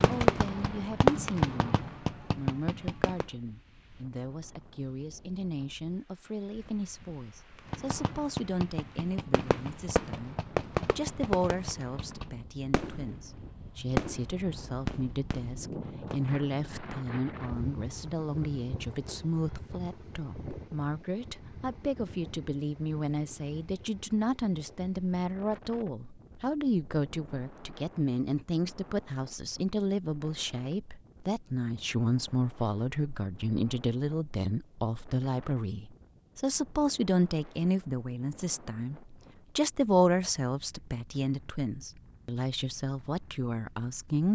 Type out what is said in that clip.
Oh, then you haven't seen them, murmured her guardian, and there was a curious intonation of relief in his voice. So suppose we don't take any of the games this time. Just devote ourselves to Betty and the twins. She had seated herself near the desk, and her left hand and arm rested along the edge of its smooth, flat top. Margaret, I beg of you to believe me when I say that you do not understand the matter at all. How do you go to work to get men and things to put houses into livable shape? That night she once more followed her guardian into the little den off the library. So suppose we don't take any of the Whalens this time. Just devote ourselves to Betty and the twins. Realize yourself what you are asking?